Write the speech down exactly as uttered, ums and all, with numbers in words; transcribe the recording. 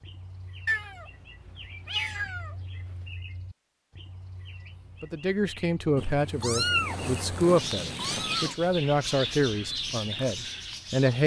But the diggers came to a patch of earth with skua feathers, which rather knocks our theories on the head, and a